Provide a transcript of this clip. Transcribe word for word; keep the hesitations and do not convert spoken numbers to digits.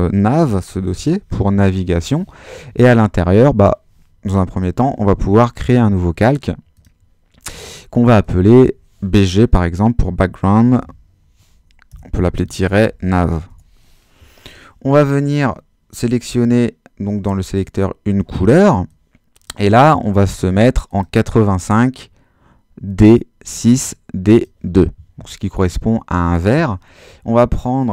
nav, ce dossier, pour navigation. Et à l'intérieur, bah, dans un premier temps, on va pouvoir créer un nouveau calque qu'on va appeler B G, par exemple, pour background. On peut l'appeler tiret nav. On va venir sélectionner donc dans le sélecteur une couleur. Et là, on va se mettre en quatre-vingt-cinq D six D deux, ce qui correspond à un vert. On va prendre